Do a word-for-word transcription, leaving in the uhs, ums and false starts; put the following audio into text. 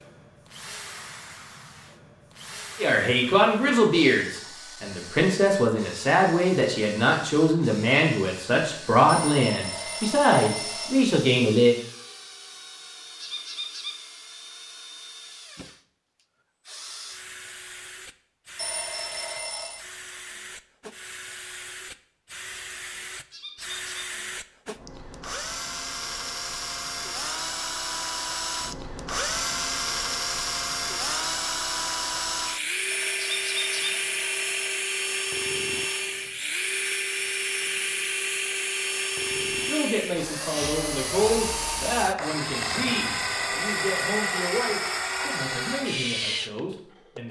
We are Hakon Grizzlebeards, and the princess was in a sad way that she had not chosen the man who had such broad lands. Besides, we shall gain a bit. Get nice and cold over the cold, that one can see. When you get home to your wife, it was amazing if I chose.